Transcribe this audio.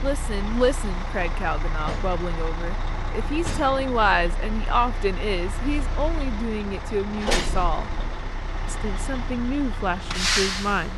Listen, cried Kalganov, bubbling over. If he's telling lies, and he often is, he's only doing it to amuse us all. Something new flashed into his mind.